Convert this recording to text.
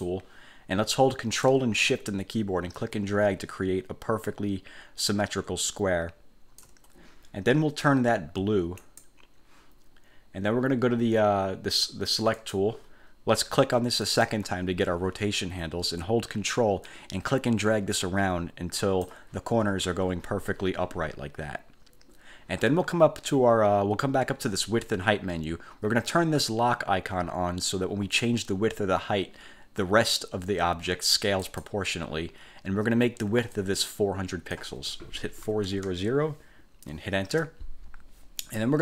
tool, and let's hold Control and Shift in the keyboard and click and drag to create a perfectly symmetrical square. And then we'll turn that blue. And then we're going to go to the Select tool. Let's click on this a second time to get our rotation handles and hold Control and click and drag this around until the corners are going perfectly upright like that. And then we'll come up to our, we'll come back up to this width and height menu. We're going to turn this lock icon on so that when we change the width or the height, the rest of the object scales proportionately. And we're going to make the width of this 400 pixels. Just hit 400 and hit enter. And then we're